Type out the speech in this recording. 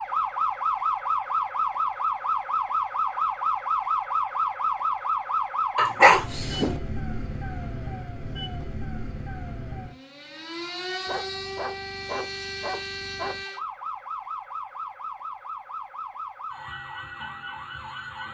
(no speech)